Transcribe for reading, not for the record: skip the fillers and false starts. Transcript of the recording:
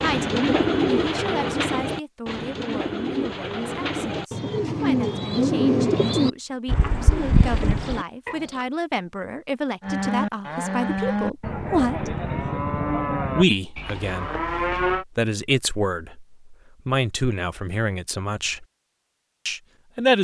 I take it that he shall exercise the authority of warden in the warden's absence. Why, that's been changed into shall be absolute governor for life, with the title of emperor if elected to that office by the people. What? We, again. That is its word. Mine too now from hearing it so much. And that is